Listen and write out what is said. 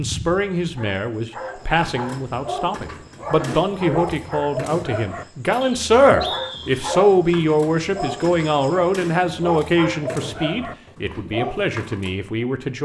spurring his mare, was passing without stopping. But Don Quixote called out to him, "Gallant sir, if so be your worship is going our road and has no occasion for speed, it would be a pleasure to me if we were to join